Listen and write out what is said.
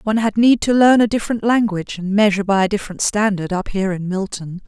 One had need to learn a different language and measure by a different standard up here in Milton.